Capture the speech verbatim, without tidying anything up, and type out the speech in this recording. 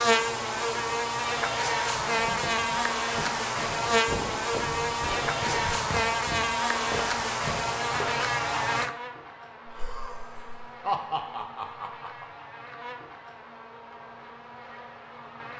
(no speech)